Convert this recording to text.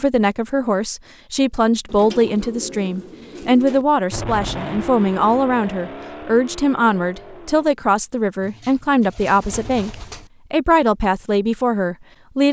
for the neck of her horse, she plunged boldly into the stream, and with the water splashing and foaming all around her, urged him onward till they crossed the river and climbed up the opposite bank. A bridle path lay before her, leading